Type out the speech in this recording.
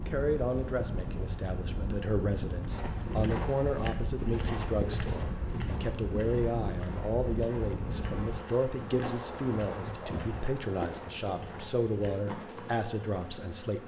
carried on a dressmaking establishment at her residence on the corner opposite Meeks' drugstore and kept a wary eye on all the young ladies from Miss Dorothy Gibbs's Female Institute who patronized the shop for soda water, acid drops, and slate